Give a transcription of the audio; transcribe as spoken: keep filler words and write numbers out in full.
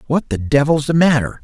What the devil's the matter?